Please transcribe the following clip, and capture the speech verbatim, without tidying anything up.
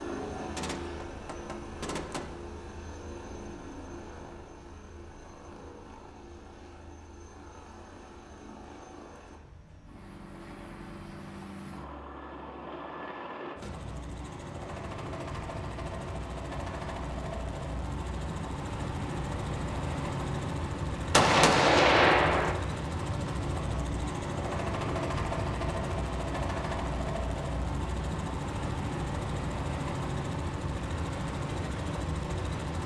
(no speech)